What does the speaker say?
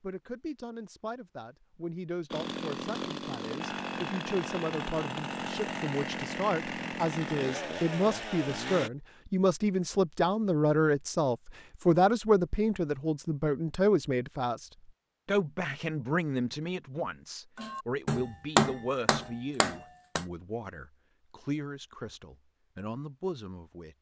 but it could be done in spite of that when he dozed off for a second, that is, if you chose some other part of the ship from which to start. As it is, it must be the stern. You must even slip down the rudder itself, for that is where the painter that holds the boat in tow is made fast. Go back and bring them to me at once, or it will be the worse for you. With water, clear as crystal, and on the bosom of which